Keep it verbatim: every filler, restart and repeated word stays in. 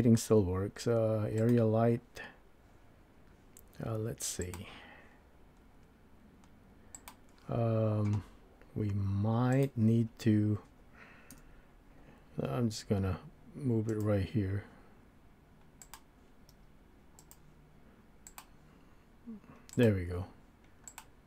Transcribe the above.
lighting still works. Uh, area light. Uh, let's see. Um, we might need to. I'm just gonna move it right here. There we go.